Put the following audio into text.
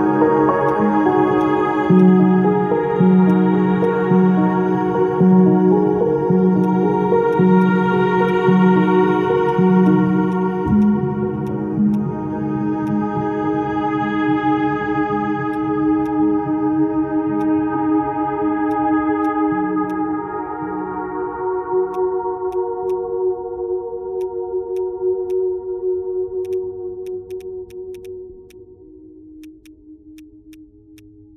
(no speech)